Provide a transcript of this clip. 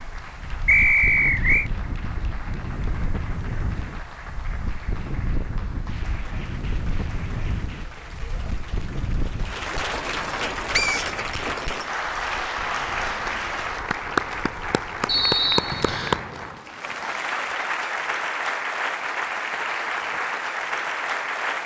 (no speech)